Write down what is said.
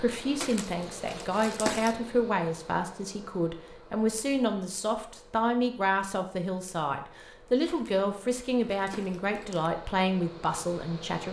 Profusing thanks, that guy got out of her way as fast as he could and was soon on the soft, thymy grass of the hillside, the little girl frisking about him in great delight, playing with Bustle and Chatter